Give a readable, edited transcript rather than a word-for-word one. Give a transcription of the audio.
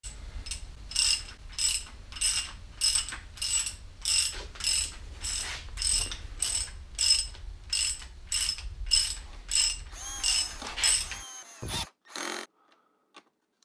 (no speech)